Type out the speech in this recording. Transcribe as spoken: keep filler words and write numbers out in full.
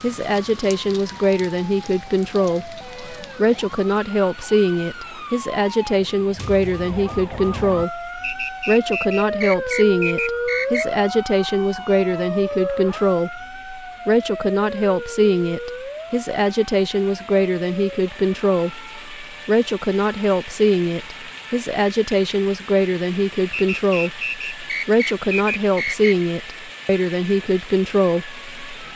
His agitation was greater than he could control. Rachel could not help seeing it. His agitation was greater than he could control. Rachel could not help seeing it. His agitation was greater than he could control. Rachel could not help seeing it. His agitation was greater than he could control. Rachel could not help seeing it. His agitation was greater than he could control. Rachel could not help seeing it. Greater than he could control.